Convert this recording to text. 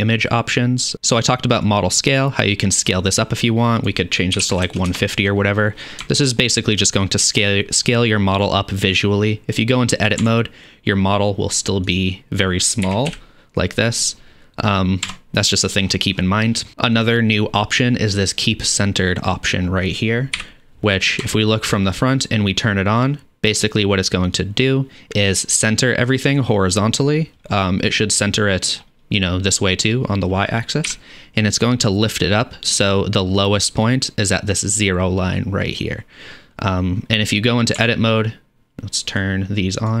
image options. So I talked about model scale, how you can scale this up if you want. We could change this to like 150 or whatever. This is basically just going to scale your model up visually. If you go into edit mode, your model will still be very small like this. That's just a thing to keep in mind. Another new option is this keep centered option right here, which if we look from the front and we turn it on, basically what it's going to do is center everything horizontally. It should center it, you know, this way too on the y-axis, and it's going to lift it up so the lowest point is at this 0 line right here. And if you go into edit mode, let's turn these on.